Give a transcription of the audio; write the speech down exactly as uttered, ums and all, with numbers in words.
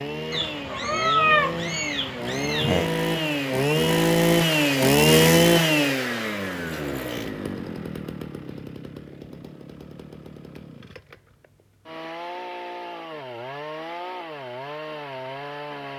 (no speech)